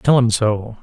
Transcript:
Tell him so.